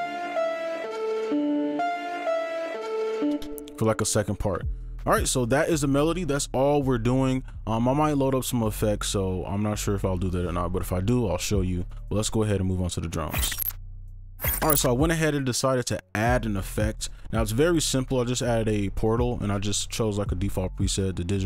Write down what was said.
for like a second part. All right, so that is the melody. That's all we're doing. I might load up some effects, so I'm not sure if I'll do that or not, but if I do, I'll show you. But let's go ahead and move on to the drums. All right, so I went ahead and decided to add an effect. Now it's very simple. I just added a portal and I just chose like a default preset, the digital